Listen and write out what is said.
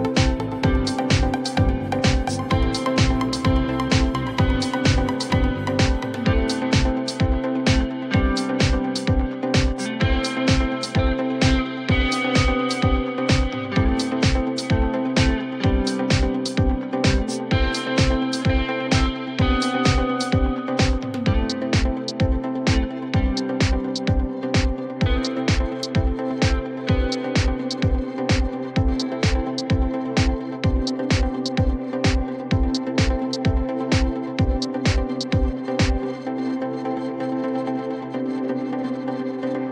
(no speech)